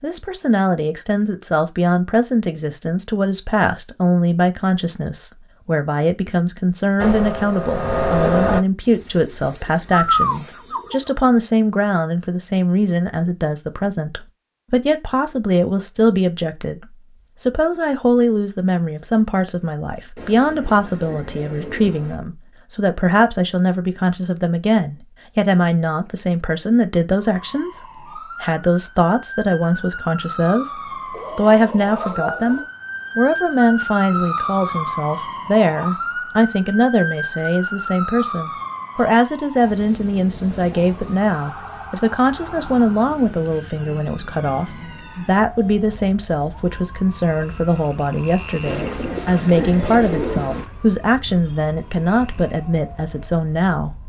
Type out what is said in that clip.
This personality extends itself beyond present existence to what is past only by consciousness, whereby it becomes concerned and accountable, owns and imputes to itself past actions, just upon the same ground and for the same reason as it does the present. But yet possibly it will still be objected, suppose I wholly lose the memory of some parts of my life, beyond a possibility of retrieving them, so that perhaps I shall never be conscious of them again, yet am I not the same person that did those actions? Had those thoughts that I once was conscious of, though I have now forgot them? Wherever a man finds what he calls himself, there, I think another may say, is the same person. For as it is evident in the instance I gave but now, if the consciousness went along with the little finger when it was cut off, that would be the same self which was concerned for the whole body yesterday, as making part of itself, whose actions then it cannot but admit as its own now.